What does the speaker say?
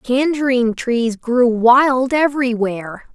Tangerine trees grew wild everywhere.